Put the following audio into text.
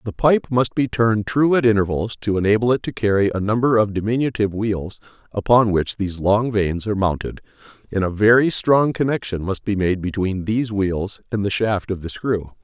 The pipe must be turned true at intervals to enable it to carry a number of diminutive wheels upon which these long vanes are mounted, and a very strong connection must be made between these wheels and the shaft of the screw.